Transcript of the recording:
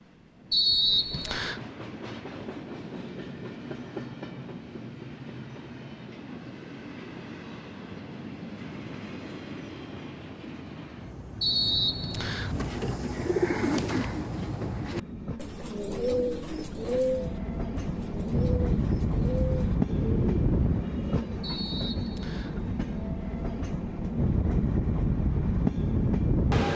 (no speech)